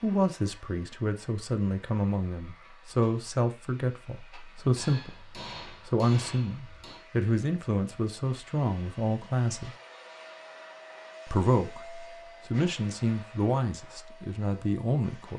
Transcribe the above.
Who was this priest who had so suddenly come among them, so self-forgetful, so simple, so unassuming, yet whose influence was so strong with all classes? Provoke. Submission seemed the wisest, if not the only course.